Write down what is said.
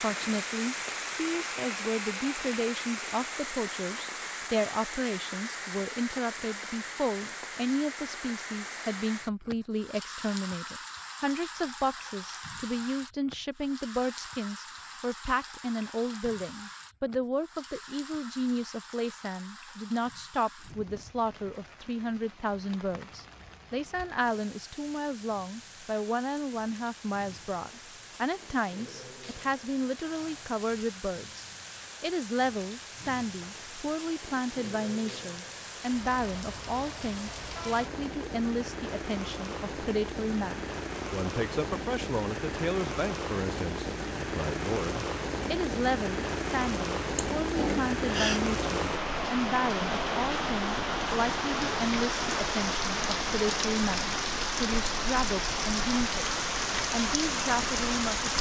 Fortunately, these as were the depredations of the poachers, their operations were interrupted before any of the species had been completely exterminated. Hundreds of boxes to be used in shipping the bird skins were packed in an old building, but the work of the evil genius of Laysan did not stop with the slaughter of 300,000 birds. Laysan Island is 2 miles long by 1½ miles broad, and at times it has been literally covered with birds. It is level, sandy, poorly planted by nature, and barren of all things likely to enlist the attention of predatory man. "One takes up a fresh loan at the Tailors' Bank, for instance," cried Ward. It is level, sandy, poorly planted by nature, and barren of all things likely to enlist the attention of predatory man. Produced rabbits and guinea pigs, and these rapidly multiplied.